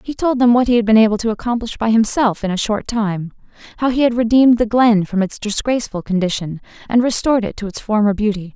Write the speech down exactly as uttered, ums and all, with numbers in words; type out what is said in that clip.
He told them what he had been able to accomplish by himself in a short time, how he had redeemed the glen from its disgraceful condition and restored it to its former beauty,